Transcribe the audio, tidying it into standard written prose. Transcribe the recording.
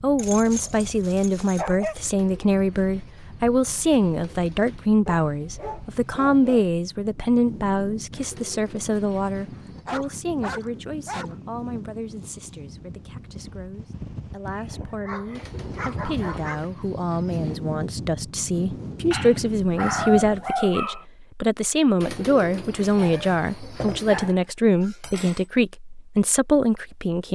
O warm, spicy land of my birth, sang the canary bird, I will sing of thy dark green bowers, of the calm bays where the pendant boughs kiss the surface of the water. I will sing of the rejoicing of all my brothers and sisters where the cactus grows. Alas, poor me, have pity thou, who all man's wants dost see. A few strokes of his wings, he was out of the cage, but at the same moment the door, which was only ajar, and which led to the next room, began to creak, and supple and creeping came